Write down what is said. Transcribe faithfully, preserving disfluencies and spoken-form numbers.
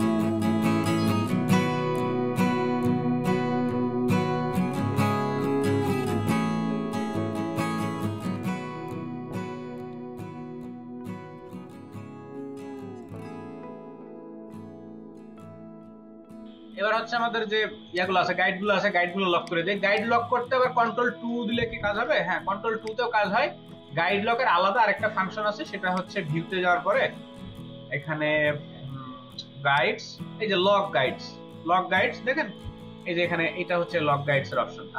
এবার হচ্ছে আমাদের যে ইয়াগুলো আছে গাইডগুলো আছে গাইডগুলো লক করে দেই। গাইড লক করতে আবার কন্ট্রোল টু দিলে কি কাজ হবে? হ্যাঁ, কন্ট্রোল টু তেও কাজ হয়। গাইড লকের আলাদা আরেকটা ফাংশন আছে, সেটা হচ্ছে ভিউতে যাওয়ার পরে এখানে গাইডস, এই যে লক গাইডস, লক গাইডস দেখেন এই যে এখানে এটা হচ্ছে লক গাইডস এর অপশন।